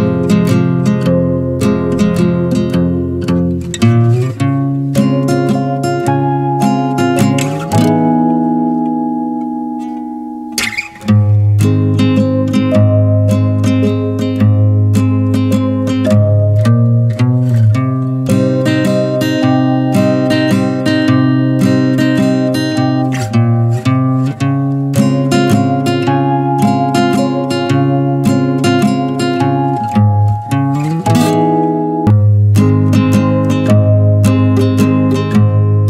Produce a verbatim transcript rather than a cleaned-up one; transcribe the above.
(no speech)